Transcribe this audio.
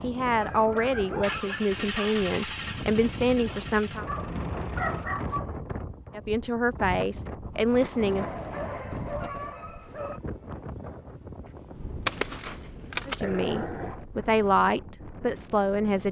He had already left his new companion and been standing for some time up into her face and listening. Approaching me with a light but slow and hesitant